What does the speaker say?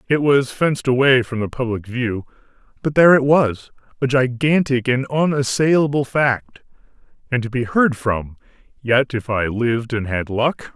It was fenced away from the public view, but there it was, a gigantic and unassailable fact, and to be heard from. Yet if I lived and had luck,